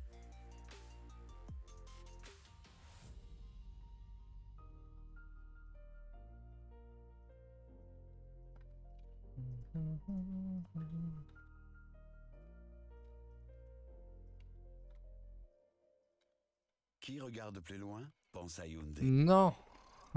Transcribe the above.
Qui regarde plus loin pense à Hyundai. Non.